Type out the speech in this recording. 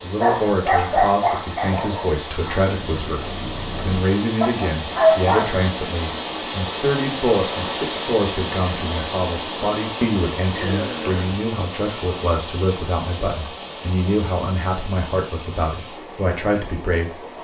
The little orator paused as he sank his voice to a tragic whisper. Then raising it again, he added triumphantly, "And 30 bullets and 6 swords had gone through my father's body." You would answer me, for you knew how dreadful it was to live without my button, and you knew how unhappy my heart was about it, though I tried to be brave.